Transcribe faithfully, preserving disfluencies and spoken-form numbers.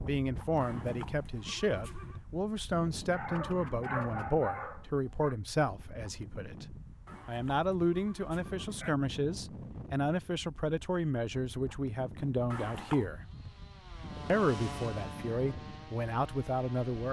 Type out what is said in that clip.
Being informed that he kept his ship, Wolverstone stepped into a boat and went aboard, to report himself, as he put it. I am not alluding to unofficial skirmishes and unofficial predatory measures which we have condoned out here. Terror before that fury went out without another word.